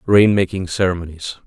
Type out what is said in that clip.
rainmaking ceremonies.